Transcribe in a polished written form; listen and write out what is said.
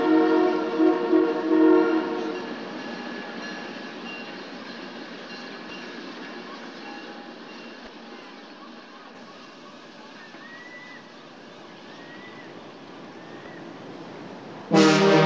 (no speech)